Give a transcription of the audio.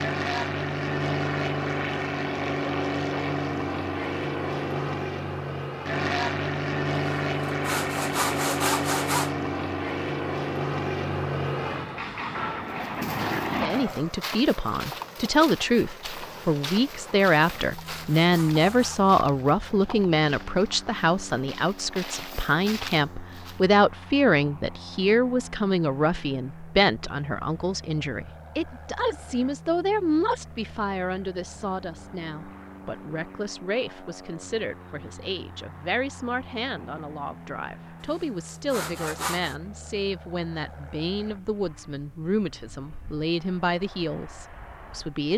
Anything to feed upon. To tell the truth, for weeks thereafter, Nan never saw a rough-looking man approach the house on the outskirts of Pine Camp without fearing that here was coming a ruffian bent on her uncle's injury. It does seem as though there must be fire under this sawdust now. But reckless Rafe was considered, for his age, a very smart hand on a log drive. Toby was still a vigorous man, save when that bane of the woodsman, rheumatism, laid him by the heels. This would be